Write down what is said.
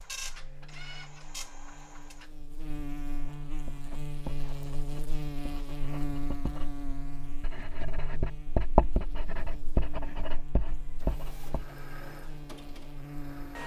(no speech)